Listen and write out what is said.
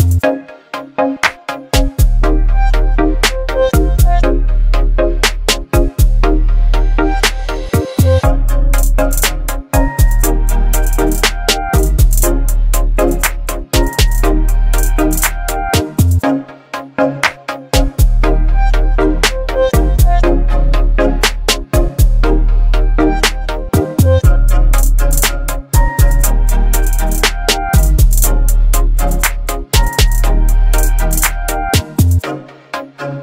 (no speech)